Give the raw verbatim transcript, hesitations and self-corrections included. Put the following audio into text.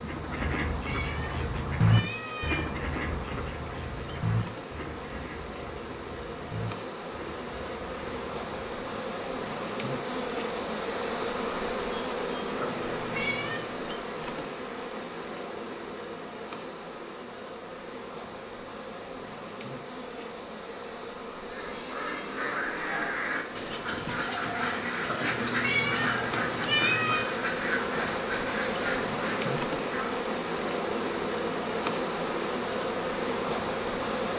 (no speech)